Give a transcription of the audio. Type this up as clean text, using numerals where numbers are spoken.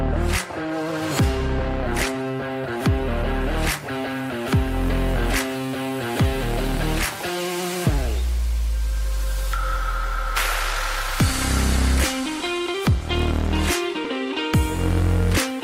(no speech)